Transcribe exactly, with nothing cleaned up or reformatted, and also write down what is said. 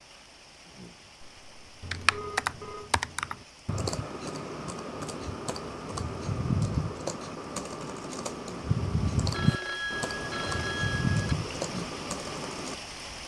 (no speech)